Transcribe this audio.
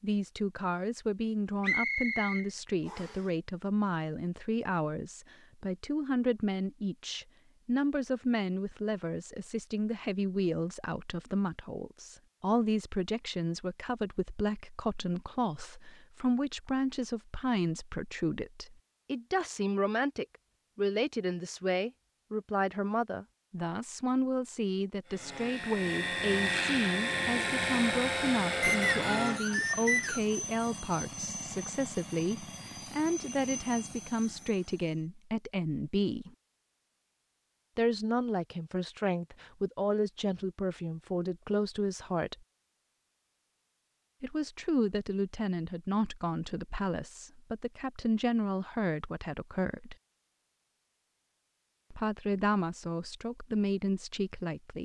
These two cars were being drawn up and down the street at the rate of a mile in 3 hours by 200 men each, numbers of men with levers assisting the heavy wheels out of the mud holes. All these projections were covered with black cotton cloth, from which branches of pines protruded. "It does seem romantic, related in this way," replied her mother. Thus one will see that the straight wave AC has become broken up into all the OKL parts successively, and that it has become straight again at NB. There is none like him for strength, with all his gentle perfume folded close to his heart. It was true that the lieutenant had not gone to the palace, but the Captain General heard what had occurred. Padre Damaso stroked the maiden's cheek lightly.